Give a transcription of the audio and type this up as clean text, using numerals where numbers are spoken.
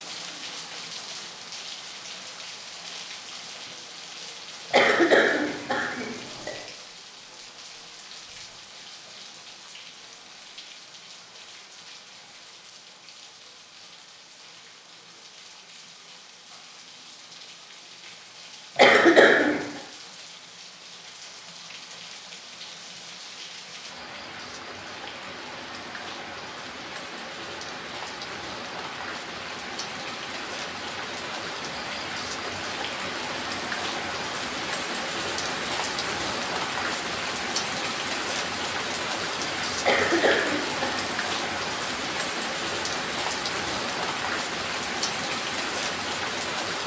(no speech)